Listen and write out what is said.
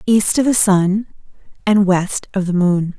east of the sun and west of the moon.